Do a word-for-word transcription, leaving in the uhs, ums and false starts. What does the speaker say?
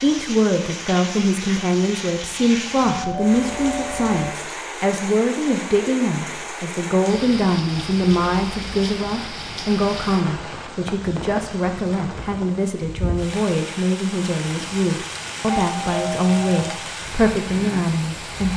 Each word that fell from his companion's lips seemed fraught with the mysteries of science, as worthy of digging out as the gold and diamonds in the mines of Guzarat and Golconda, which he could just recollect having visited during a voyage made in his earliest youth, all backed by its own weight, perfect in the anatomy and